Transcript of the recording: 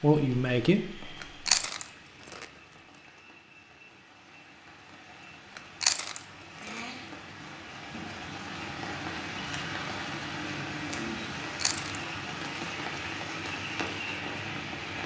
Will you make it?